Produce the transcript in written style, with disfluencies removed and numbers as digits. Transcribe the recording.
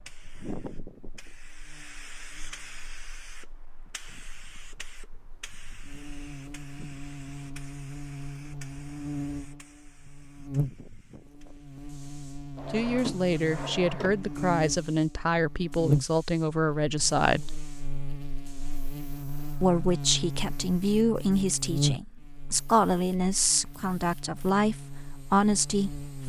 Two years later, she had heard the cries of an entire people exulting over a regicide, for which he kept in view in his teaching: scholarliness, conduct of life, honesty,